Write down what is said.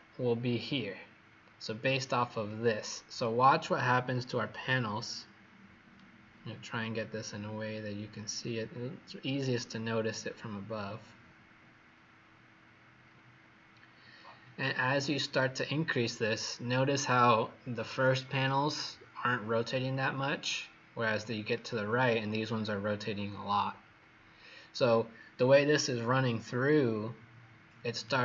will be here. So based off of this. So watch what happens to our panels. I'm going to try and get this in a way that you can see it. It's easiest to notice it from above. And as you start to increase this, notice how the first panels aren't rotating that much, whereas you get to the right and these ones are rotating a lot. So the way this is running through, it starts